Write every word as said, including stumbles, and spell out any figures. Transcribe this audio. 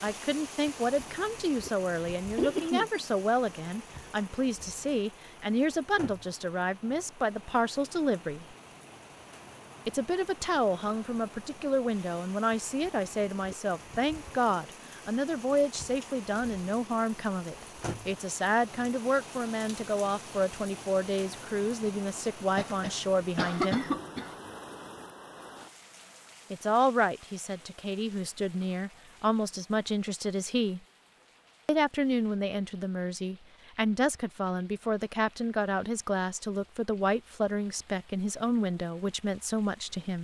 I couldn't think what had come to you so early, and you're looking ever so well again. I'm pleased to see. And here's a bundle just arrived, miss, by the parcels delivery. It's a bit of a towel hung from a particular window, and when I see it, I say to myself, thank God, another voyage safely done and no harm come of it. It's a sad kind of work for a man to go off for a twenty-four days cruise, leaving a sick wife on shore behind him. It's all right, he said to Katy, who stood near, almost as much interested as he. Late afternoon when they entered the Mersey, and dusk had fallen before the captain got out his glass to look for the white fluttering speck in his own window, which meant so much to him.